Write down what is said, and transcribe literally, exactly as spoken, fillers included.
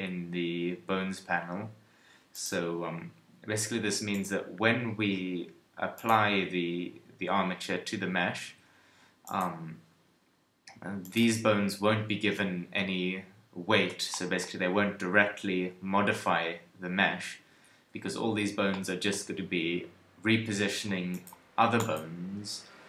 in the bones panel. So um, basically this means that when we apply the, the armature to the mesh, um, these bones won't be given any weight, so basically they won't directly modify the mesh, because all these bones are just going to be repositioning other bones